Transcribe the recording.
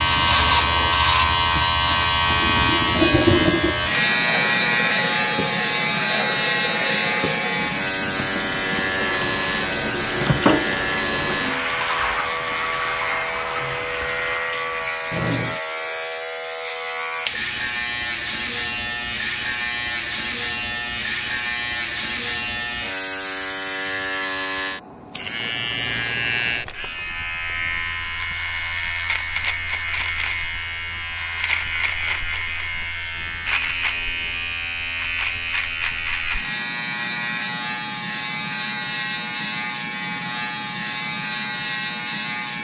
(no speech)